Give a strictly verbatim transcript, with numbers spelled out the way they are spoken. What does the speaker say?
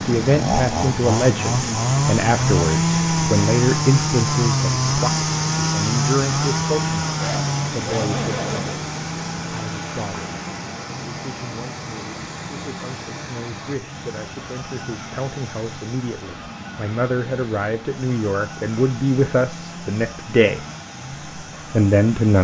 The event passed into a legend, and afterwards, when later instances of pluck and endurance were spoken of, the boy was discovered. I was sorry. The decision was made with the functionaries wished that I should enter his counting house immediately. My mother had arrived at New York and would be with us the next day, and then to none.